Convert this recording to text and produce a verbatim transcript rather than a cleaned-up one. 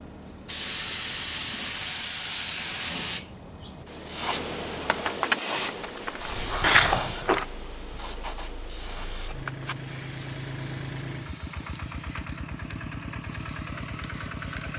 (no speech)